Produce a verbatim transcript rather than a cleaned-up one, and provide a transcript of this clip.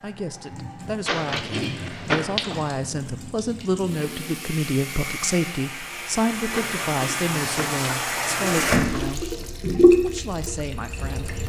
I guessed it. That is why I came. That is also why I sent a pleasant little note to the Committee of Public Safety, signed with the device they know so well. Scarlet, you know. What shall I say, my friend?